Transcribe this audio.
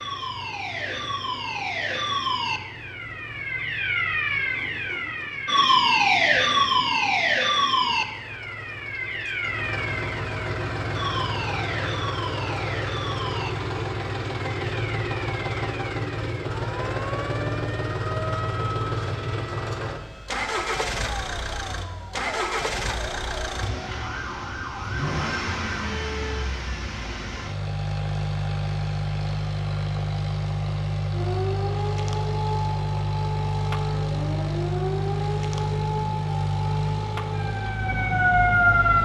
(no speech)